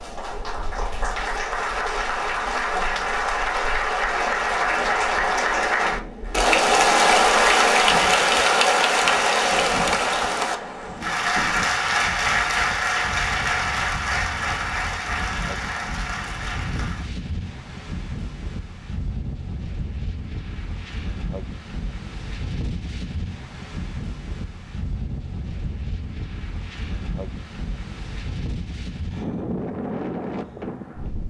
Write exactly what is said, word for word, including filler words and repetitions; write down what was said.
(no speech)